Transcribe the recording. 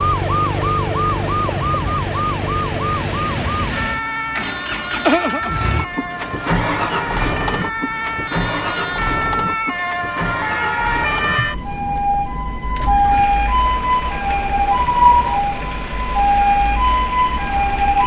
(no speech)